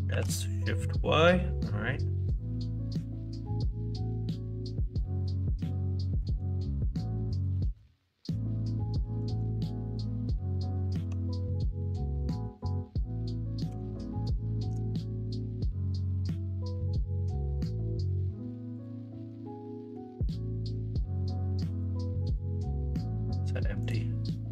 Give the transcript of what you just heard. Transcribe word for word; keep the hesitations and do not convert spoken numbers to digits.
That's Shift Y. All right. Empty.